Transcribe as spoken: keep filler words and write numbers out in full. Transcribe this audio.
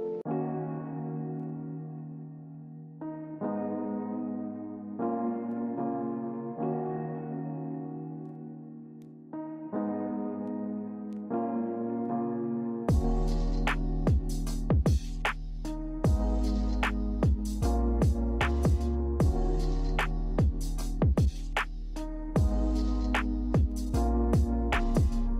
(no speech)